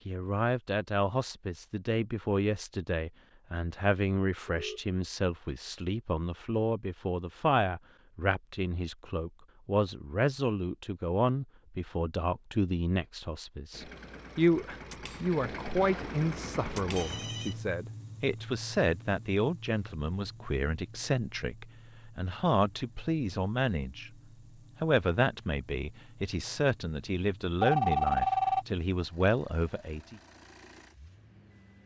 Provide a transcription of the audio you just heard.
He arrived at our hospice the day before yesterday, and having refreshed himself with sleep on the floor before the fire, wrapped in his cloak, was resolute to go on before dark to the next hospice. You are quite insufferable," she said. It was said that the old gentleman was queer and eccentric, and hard to please or manage. However that may be, it is certain that he lived a lonely life till he was well over 80.